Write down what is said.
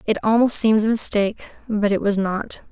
It almost seems a mistake, but it was not.